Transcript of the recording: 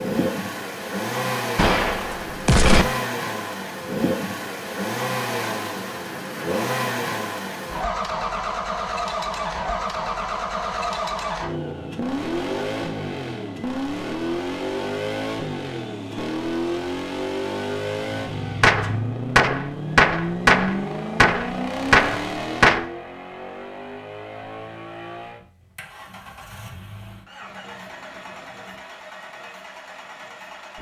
(no speech)